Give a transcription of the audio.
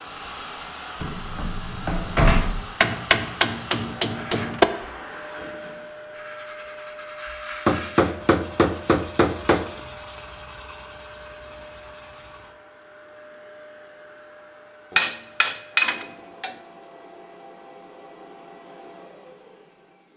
(no speech)